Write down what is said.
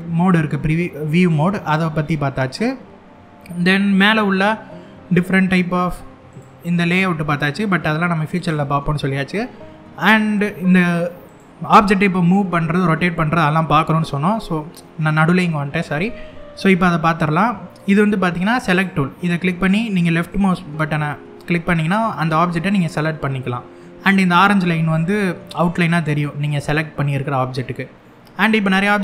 Mode இருக்குது, view mode, அதை பற்றி பார்த்தாச்சு. தென் மேலே உள்ள டிஃப்ரெண்ட் டைப் ஆஃப் இந்த லே அவுட்டு பார்த்தாச்சு. பட் அதெல்லாம் நம்ம ஃபியூச்சரில் பார்ப்போம்னு சொல்லியாச்சு. அண்ட் இந்த ஆப்ஜெக்டை இப்போ மூவ் பண்ணுறது, ரொட்டேட் பண்ணுறது அதெல்லாம் பார்க்குறோன்னு சொன்னோம். ஸோ நான் நடுவில் இங்கே வந்துட்டேன், சாரி. ஸோ இப்போ அதை பார்த்துடலாம். இது வந்து பார்த்திங்கன்னா செலக்ட் டூல். இதை கிளிக் பண்ணி நீங்கள் லெஃப்ட் மவுஸ் பட்டனை கிளிக் பண்ணிங்கன்னா அந்த ஆப்ஜெக்டை நீங்கள் செலக்ட் பண்ணிக்கலாம். அண்ட் இந்த ஆரஞ்சு லைன் வந்து அவுட்லைனாக தெரியும் நீங்கள் செலக்ட் பண்ணியிருக்கிற ஆப்ஜெக்ட்டுக்கு. அண்ட் இப்போ நிறைய